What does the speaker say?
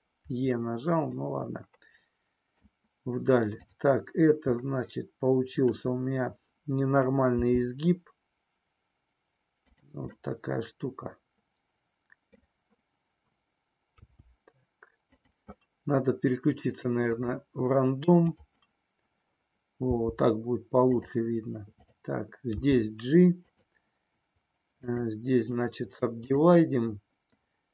Е нажал, ну ладно. Вдаль. Так, это значит получился у меня ненормальный изгиб. Вот такая штука. Надо переключиться, наверное, в рандом. Вот так будет получше видно. Так, здесь G. Здесь, значит, сабдивайдим.